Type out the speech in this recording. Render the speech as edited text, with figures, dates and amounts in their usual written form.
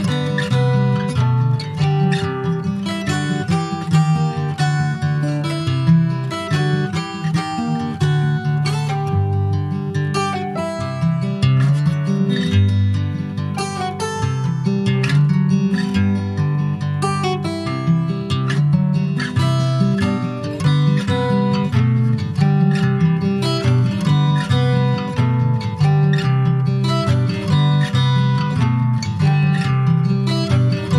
(no speech)